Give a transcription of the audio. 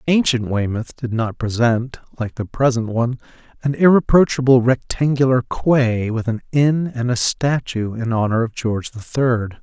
Ancient Weymouth did not present, like the present one, an irreproachable rectangular quay with an inn and a statue in honor of George III.